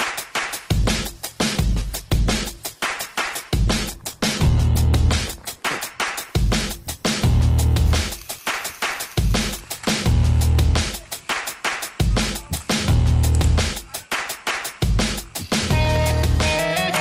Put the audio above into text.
(no speech)